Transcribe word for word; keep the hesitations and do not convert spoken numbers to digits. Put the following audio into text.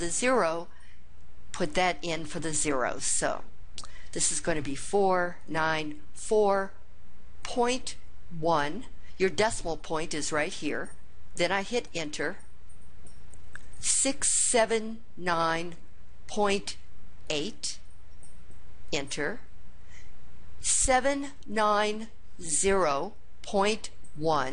the zero, put that in for the zeros. So this is going to be four nine four point one. Your decimal point is right here. Then I hit enter. six seven nine point eight, enter. seven nine zero point one.